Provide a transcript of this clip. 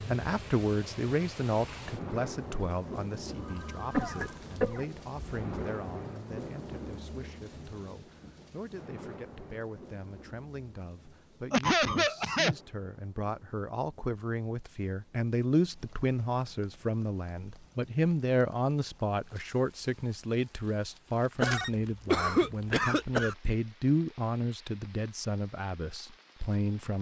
And afterwards they raised an altar to the blessed 12 on the sea beach opposite, and laid offerings thereon, and then entered their swift ship to row. Nor did they forget to bear with them a trembling dove, but Euphemus seized her and brought her all quivering with fear, and they loosed the twin hawsers from the land. But him there on the spot a short sickness laid to rest far from his native land, when the company had paid due honours to the dead son of Abas, plain from